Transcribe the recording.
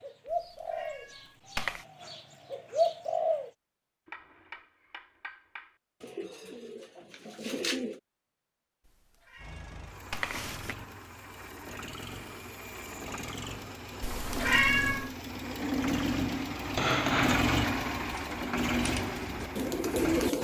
(no speech)